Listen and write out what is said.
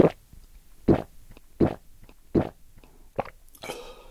(no speech)